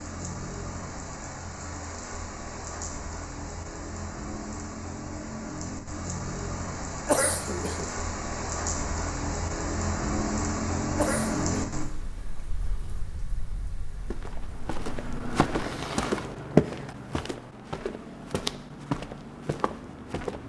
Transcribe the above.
(no speech)